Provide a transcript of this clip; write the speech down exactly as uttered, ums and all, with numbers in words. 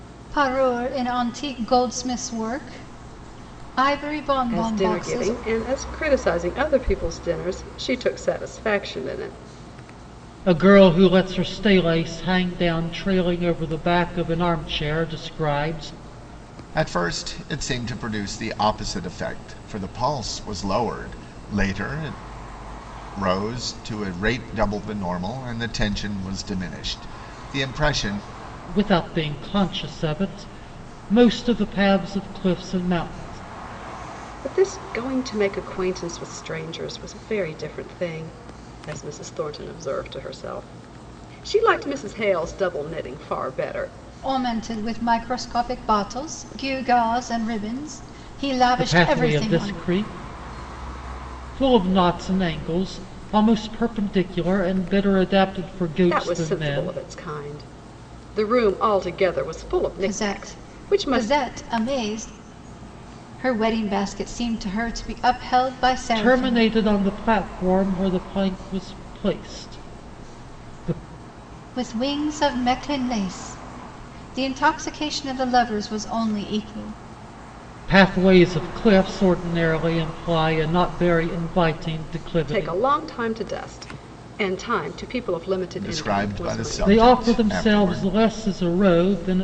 Parure in antique goldsmith's work. Ivory bonbon boxes. As dinner giving and as criticizing other people's dinners, she took satisfaction in it. A girl who lets her staylace hang down trailing over the back of an armchair describes. At first, it seemed to produce the opposite effect, for the pulse was lowered. Later, it rose to a rate double the normal, and the tension was diminished. The impression, without being conscious of it, most of the paths of cliffs and mountains. But this going to make acquaintance with strangers was a very different thing, as Missus Thornton observed to herself. She liked Missus Hale's double knitting far better. Ornamented with microscopic bottles, gewgaws, and ribbons, he lavished everything on the pathway of this creek, full of knots and angles, almost perpendicular and better adapted for goats than men. That was sensible of its kind. The room altogether was full of knickknacks, which must... Cosette, amazed. Her wedding basket seemed to her to be upheld by seraphim. Terminated on the platform where the plank was placed. The with wings of Mechlin lace. The intoxication of the lovers was only equal. Pathways of cliffs ordinarily imply a not very inviting declivity. Take a long time to dust, and time to people of limited income. Described by the Celtics. They offer themselves afterward. Less as a road than